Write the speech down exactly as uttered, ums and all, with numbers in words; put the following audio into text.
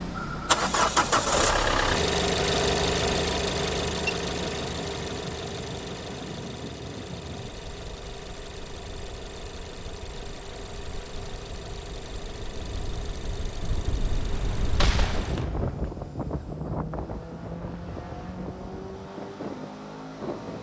(no speech)